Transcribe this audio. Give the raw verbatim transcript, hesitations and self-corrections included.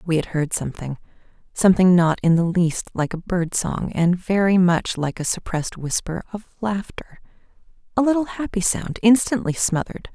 We had heard something, something not in the least like a bird song and very much like a suppressed whisper of laughter. A little happy sound, instantly smothered